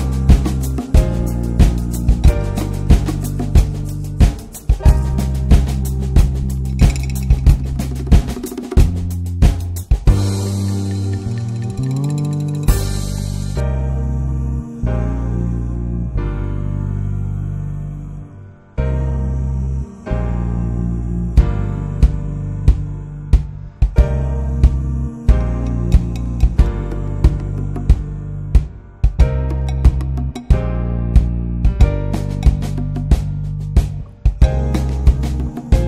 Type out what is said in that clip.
(no speech)